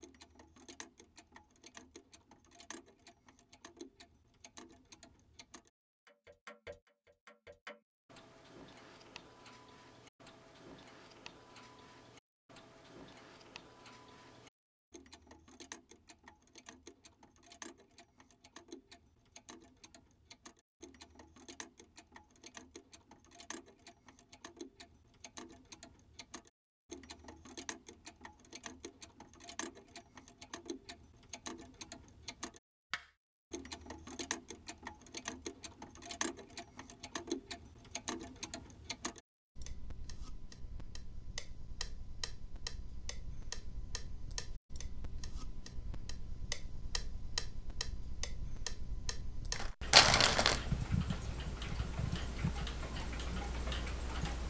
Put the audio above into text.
(no speech)